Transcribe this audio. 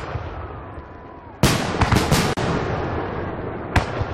(no speech)